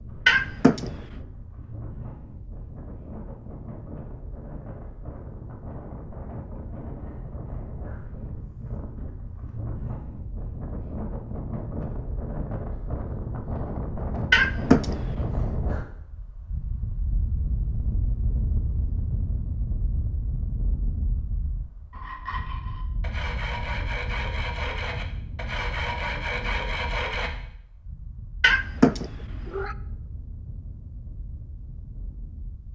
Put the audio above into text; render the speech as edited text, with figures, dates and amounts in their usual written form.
(no speech)